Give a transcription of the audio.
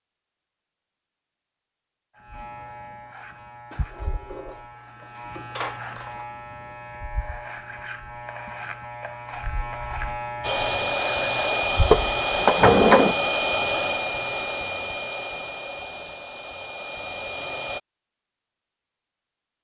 (no speech)